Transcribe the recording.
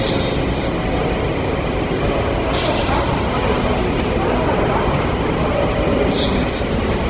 (no speech)